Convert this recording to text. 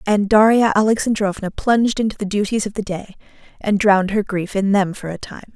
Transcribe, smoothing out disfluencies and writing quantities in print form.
and Darya Alexandrovna plunged into the duties of the day, and drowned her grief in them for a time.